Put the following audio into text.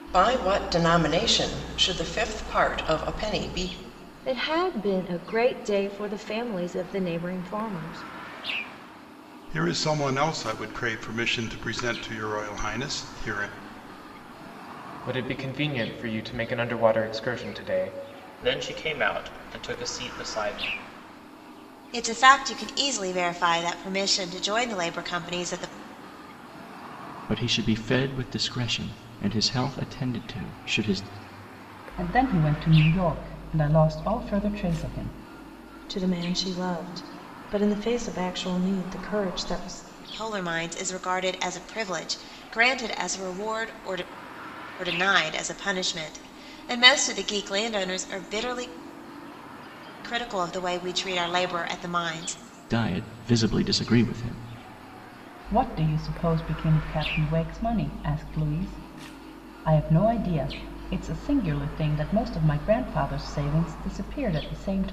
By what denomination should the 5th part of a penny be? It had been a great day for the families of the neighboring farmers. Here is someone else I would crave permission to present to your Royal Highness. Hear it. Would it be convenient for you to make an underwater excursion today? Then she came out and took a seat beside me. It's a fact you can easily verify that permission to join the labor companies at the... But he should be fed with discretion, and his health attended to, should his... And then he went to New York, and I lost all further trace of him. To the man she loved. But in the face of actual need, the courage that was... Polar mines is regarded as a privilege, granted as a reward or denied as a punishment. And most of the geek landowners are bitterly critical of the way we treat our labor at the mines. Diet visibly disagree with him. What do you suppose became of Captain Wake's money? Asked Louise. I have no idea. It's a singular thing that most of my grandfather's savings disappeared at the same time.